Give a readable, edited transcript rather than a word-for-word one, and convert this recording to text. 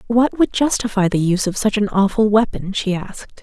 "What would justify the use of such an awful weapon?" she asked.